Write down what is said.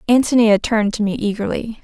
Antonia turned to me eagerly.